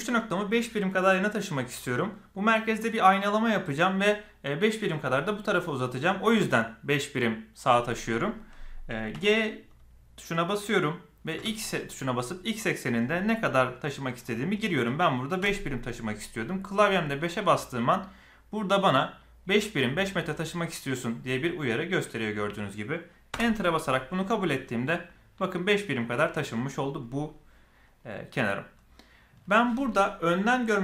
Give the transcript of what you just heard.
Düştü noktamı 5 birim kadar yana taşımak istiyorum. Bu merkezde bir aynalama yapacağım ve 5 birim kadar da bu tarafa uzatacağım. O yüzden 5 birim sağa taşıyorum. G tuşuna basıyorum ve X tuşuna basıp X ekseninde ne kadar taşımak istediğimi giriyorum. Ben burada 5 birim taşımak istiyordum. Klavyemde 5'e bastığım an burada bana 5 birim 5 metre taşımak istiyorsun diye bir uyarı gösteriyor gördüğünüz gibi. Enter'a basarak bunu kabul ettiğimde bakın 5 birim kadar taşınmış oldu bu kenarım. Ben burada önden görmek